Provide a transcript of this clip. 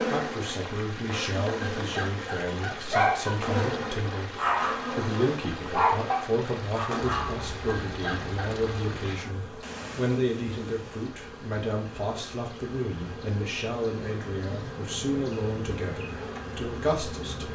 After supper, Michelle and his young family sat some time at the table, for the innkeeper had brought forth a bottle of his best Burgundy in honour of the occasion. When they had eaten their fruit, Madame Fosse left the room, and Michelle and Adrien were soon alone together. To Augustus,